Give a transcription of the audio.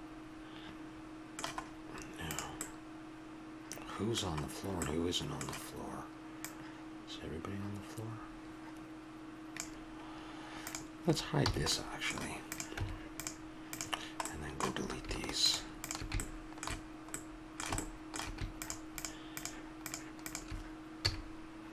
Now, who's on the floor and who isn't on the floor? Is everybody on the floor? Let's hide this actually. And then go delete these.